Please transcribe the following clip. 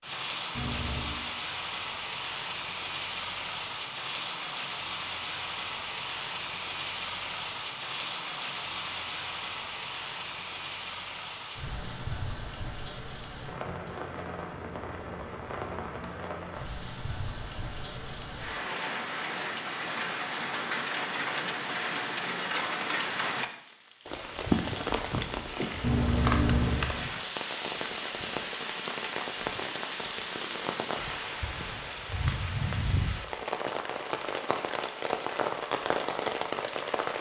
(no speech)